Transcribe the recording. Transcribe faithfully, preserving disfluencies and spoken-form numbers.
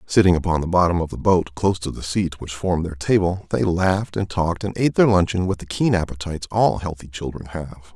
Sitting upon the bottom of the boat close to the seat which formed their table, they laughed and talked and ate their luncheon with the keen appetites all healthy children have.